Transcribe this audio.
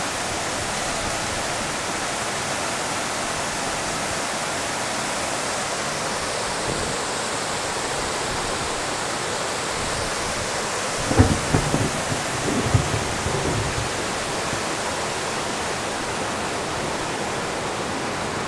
(no speech)